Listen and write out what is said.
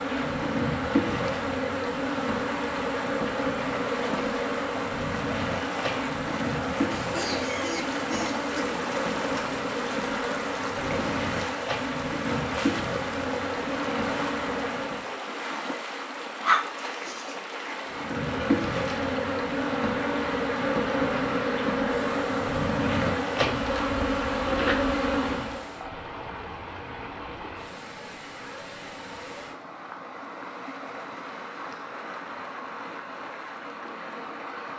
(no speech)